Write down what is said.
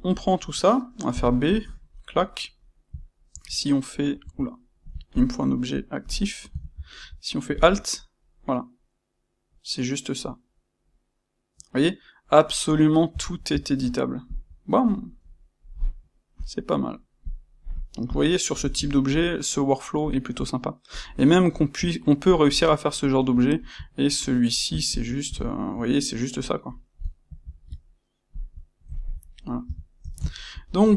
On prend tout ça, on va faire B, clac, si on fait, oula, il me faut un objet actif, si on fait Alt, voilà, c'est juste ça. Vous voyez, absolument tout est éditable. Bon, c'est pas mal. Donc vous voyez, sur ce type d'objet, ce workflow est plutôt sympa. Et même on peut réussir à faire ce genre d'objet, et celui-ci, c'est juste, vous voyez, c'est juste ça, quoi. Voilà. Donc,